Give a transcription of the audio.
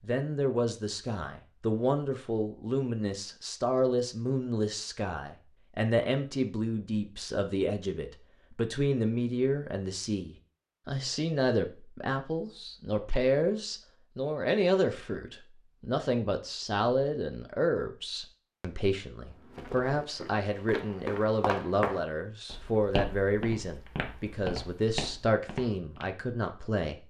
Then there was the sky, the wonderful, luminous, starless, moonless sky, and the empty blue deeps of the edge of it, between the meteor and the sea. I see neither apples, nor pears, nor any other fruit. Nothing but salad and herbs. Impatiently. Perhaps I had written irrelevant love letters for that very reason, because with this stark theme I could not play.